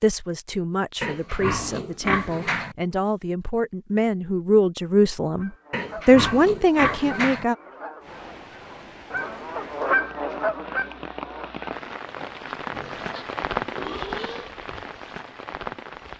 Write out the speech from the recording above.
This was too much for the priests of the temple and all the important men who ruled Jerusalem. "There's one thing I can't make up."